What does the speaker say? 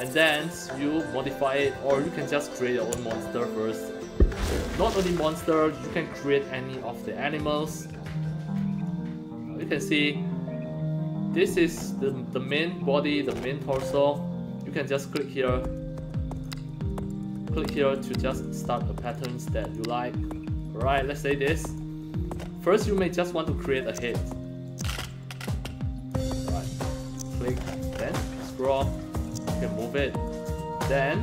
and then you modify it, or you can just create your own monster first. Not only monster, you can create any of the animals. You can see this is the main body, the main torso. You can just click here to just start the patterns that you like. Alright, let's say this. First, you may just want to create a head. Alright, click, then scroll, you can move it. Then